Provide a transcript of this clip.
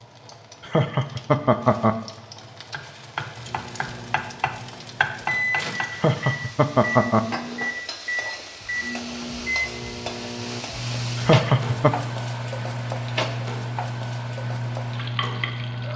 (no speech)